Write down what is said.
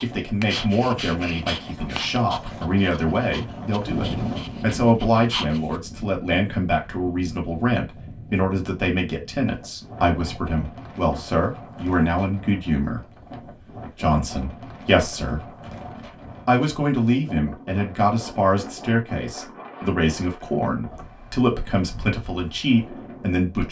if they can make more of their money by keeping a shop or any other way, they'll do it. And so oblige landlords to let land come back to a reasonable rent in order that they may get tenants. I whispered him, "Well, sir, you are now in good humor." Johnson, "Yes, sir." I was going to leave him and had got as far as the staircase, the raising of corn, till it becomes plentiful and cheap, and then butcher